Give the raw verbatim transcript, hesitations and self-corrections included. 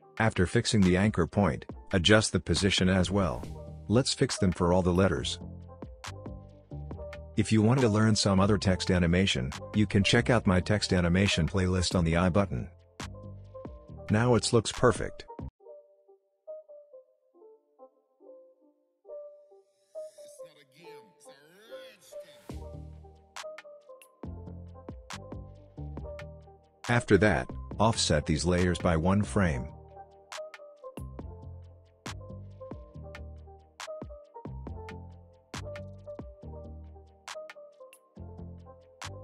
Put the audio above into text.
After fixing the anchor point, adjust the position as well. Let's fix them for all the letters. If you want to learn some other text animation, you can check out my text animation playlist on the I button. Now it looks perfect. After that, offset these layers by one frame.